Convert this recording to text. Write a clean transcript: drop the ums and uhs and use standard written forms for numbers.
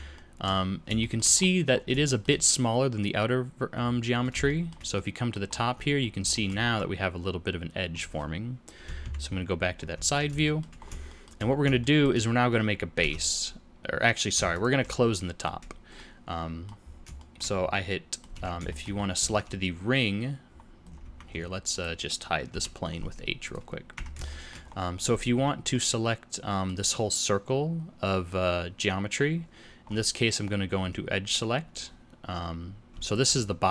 And you can see that it is a bit smaller than the outer geometry. So if you come to the top here, you can see now that we have a little bit of an edge forming. So I'm going to go back to that side view. And what we're going to do is we're now going to make a base. Or actually, sorry, we're going to close in the top. So I hit, if you want to select the ring, here, let's just hide this plane with H real quick. So if you want to select this whole circle of geometry, in this case I'm going to go into Edge Select. So this is the bottom.